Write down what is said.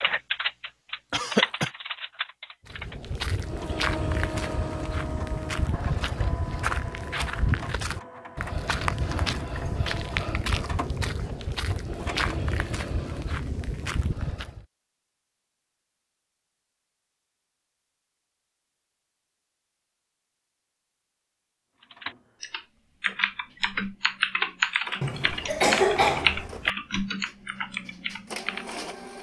(no speech)